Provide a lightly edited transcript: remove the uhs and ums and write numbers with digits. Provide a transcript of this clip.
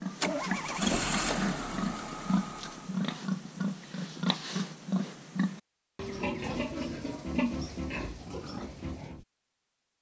(no speech)